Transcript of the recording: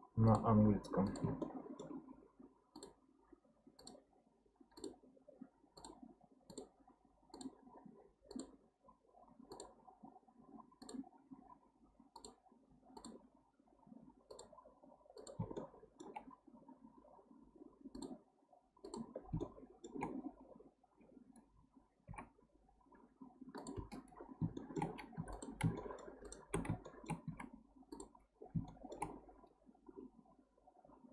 на английском.